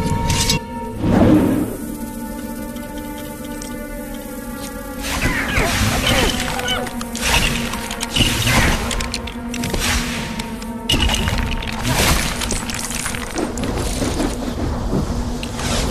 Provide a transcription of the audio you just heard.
(no speech)